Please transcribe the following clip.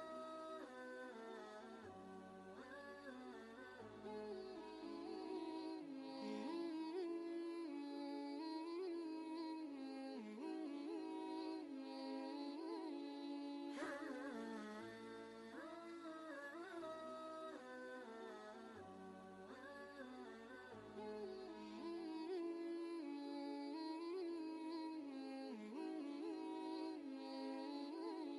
(no speech)